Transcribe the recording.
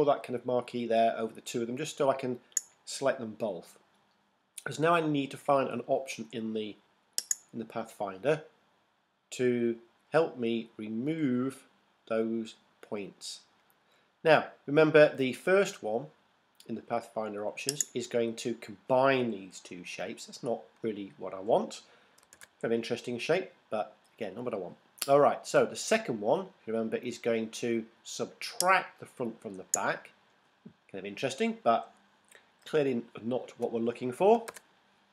that kind of marquee there over the two of them, just so I can select them both. Because now I need to find an option in the Pathfinder to help me remove those points. Now, remember the first one in the Pathfinder options is going to combine these two shapes. That's not really what I want. An interesting shape, but again, not what I want. Alright, so the second one, if you remember, is going to subtract the front from the back. Kind of interesting, but clearly not what we're looking for.